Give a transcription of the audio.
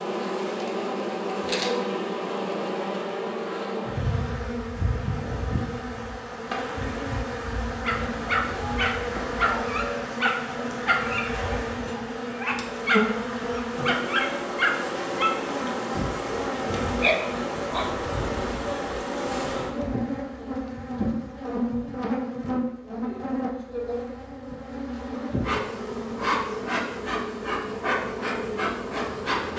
(no speech)